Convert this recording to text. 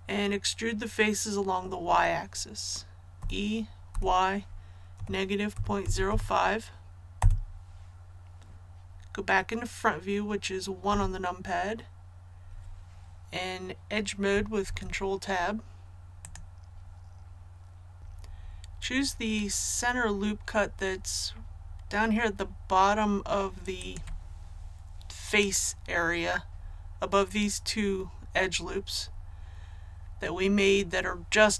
and extrude the faces along the y-axis. E, Y, negative 0.05. Go back into front view, which is 1 on the numpad, and edge mode with Control Tab. Choose the center loop cut that's down here at the bottom of the face area above these two edge loops that we made that are just